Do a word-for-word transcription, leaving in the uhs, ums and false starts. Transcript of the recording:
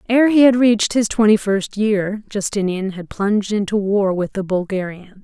Ere he had reached his twenty-first year, Justinian had plunged into war with the Bulgarians.